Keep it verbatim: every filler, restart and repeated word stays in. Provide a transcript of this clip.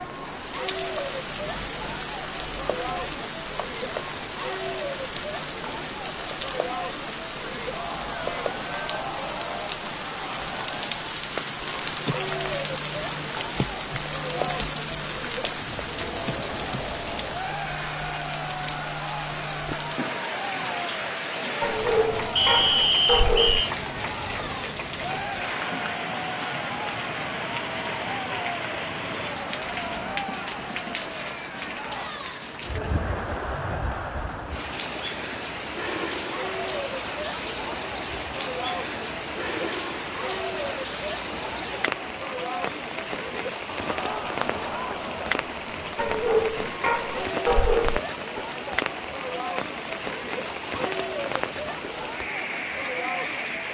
(no speech)